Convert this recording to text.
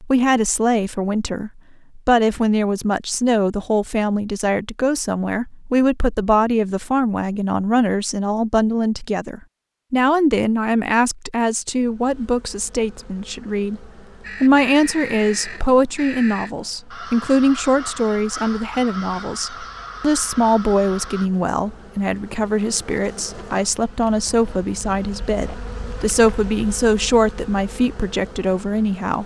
We had a sleigh for winter, but if when there was much snow the whole family desired to go somewhere, we would put the body of the farm wagon on runners and all bundle in together. Now and then I am asked as to what books a statesman should read, and my answer is poetry and novels, including short stories under the head of novels. This small boy was getting well and had recovered his spirits. I slept on a sofa beside his bed, the sofa being so short that my feet projected over anyhow.